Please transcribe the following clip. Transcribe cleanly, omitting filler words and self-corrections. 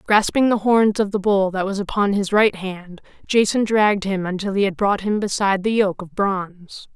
Grasping the horns of the bull that was upon his right hand, Jason dragged him until he had brought him beside the yoke of bronze.